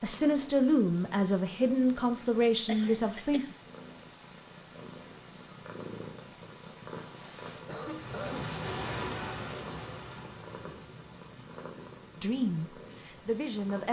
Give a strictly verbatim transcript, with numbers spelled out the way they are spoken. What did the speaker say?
a sinister loom as of a hidden conflagration lit up faintly. Dream, the vision of